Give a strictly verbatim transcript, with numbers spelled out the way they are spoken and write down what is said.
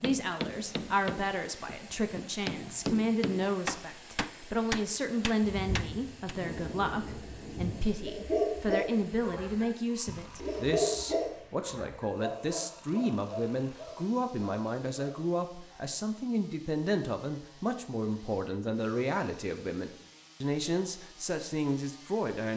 These owlers, our betters by a trick of chance, commanded no respect, but only a certain blend of envy of their good luck, and pity for their inability to make use of it. This, what shall I call it, this dream of women grew up in my mind as I grew up as something independent of and much more important than the reality of women. Imaginations, such things destroyed our